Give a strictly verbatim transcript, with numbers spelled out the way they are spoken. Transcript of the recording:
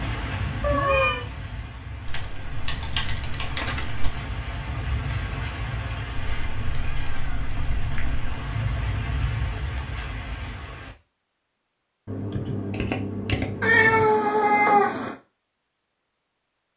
(no speech)